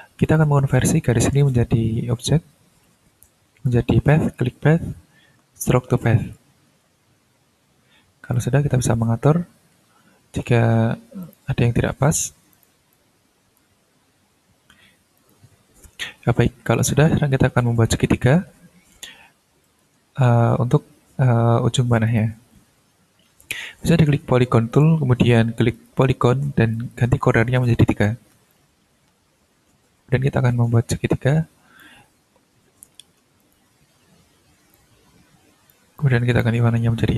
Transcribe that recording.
Kita akan mengonversi garis ini menjadi objek, menjadi path, click path, stroke to path. Kalau sudah, kita bisa mengatur jika ada yang tidak pas. Ya, baik, kalau sudah, sekarang kita akan membuat segitiga untuk ujung panahnya. Bisa diklik polygon tool, kemudian klik polygon dan ganti cornernya menjadi 3. Dan kita akan membuat segitiga. Kemudian kita akan warnanya menjadi